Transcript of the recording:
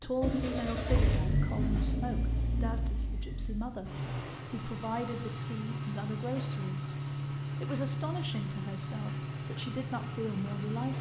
tall female figure in a column of smoke, doubtless the gypsy mother, who provided the tea and other groceries. It was astonishing to herself that she did not feel more delighted.